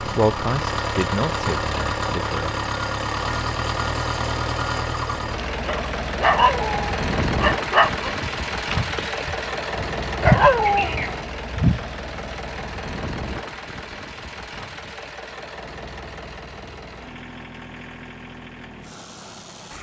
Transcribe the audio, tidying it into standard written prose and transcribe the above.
While Christ did not take the bread.